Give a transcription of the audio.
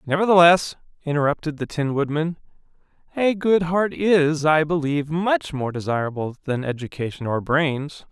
"Nevertheless," interrupted the Tin Woodman, "a good heart is, I believe, much more desirable than education or brains.